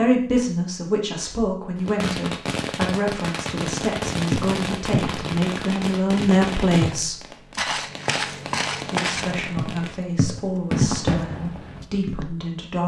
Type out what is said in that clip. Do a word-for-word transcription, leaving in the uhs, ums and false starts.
The very business of which I spoke when you entered had reference to the steps he was going to take to make them learn their place. The expression on her face, always stern, deepened into dark.